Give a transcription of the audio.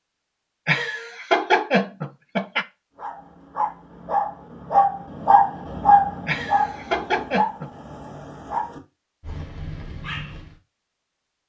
(no speech)